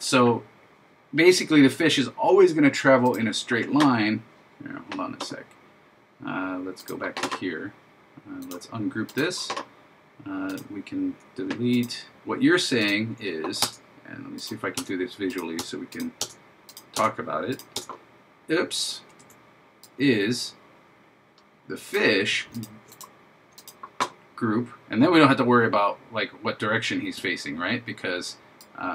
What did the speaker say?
So basically the fish is always going to travel in a straight line. Here, hold on a sec. Let's go back to here. Let's ungroup this. We can delete. What you're saying is, and let me see if I can do this visually so we can talk about it. Oops. Is the fish group, and then we don't have to worry about like what direction he's facing, right? Because